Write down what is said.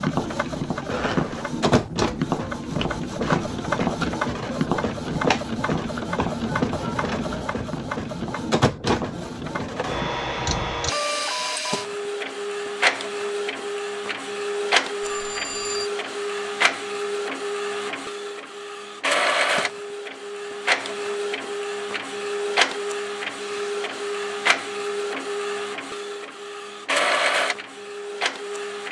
(no speech)